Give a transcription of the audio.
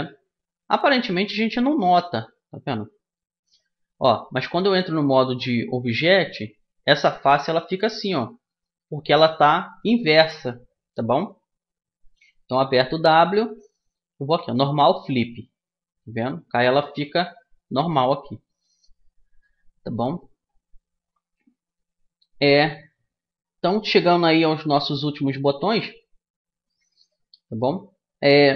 Aparentemente a gente não nota, tá vendo? Ó, mas quando eu entro no modo de Objet, essa face ela fica assim, ó, porque ela está inversa, tá bom? Então aperto o W, eu vou aqui, ó, normal flip, tá vendo? Aí ela fica normal aqui, tá bom? Então chegando aí aos nossos últimos botões, tá bom?